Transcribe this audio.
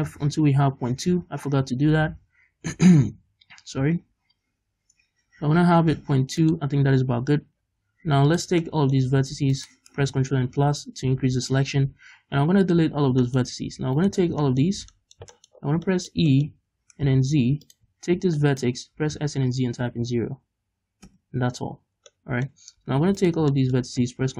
until we have 0.2. I forgot to do that. Sorry. But when I have it 0.2, I think that is about good. Now let's take all of these vertices, press Ctrl and plus to increase the selection, and I'm going to delete all of those vertices. Now I'm going to take all of these, I'm going to press E and then Z, take this vertex, press S and then Z and type in 0, and that's all. Alright, now I'm going to take all of these vertices, press